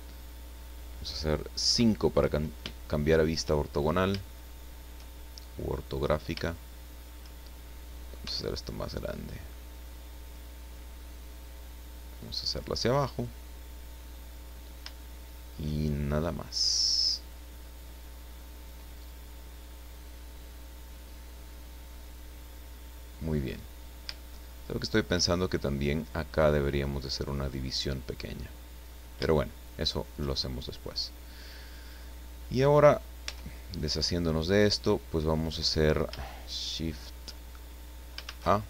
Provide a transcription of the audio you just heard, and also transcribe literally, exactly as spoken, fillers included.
Vamos a hacer cinco para cambiar a vista ortogonal u ortográfica. Vamos a hacer esto más grande. Vamos a hacerlo hacia abajo. Y nada más. Muy bien. Creo que estoy pensando que también acá deberíamos de hacer una división pequeña. Pero bueno, eso lo hacemos después. Y ahora, deshaciéndonos de esto, pues vamos a hacer Shift A.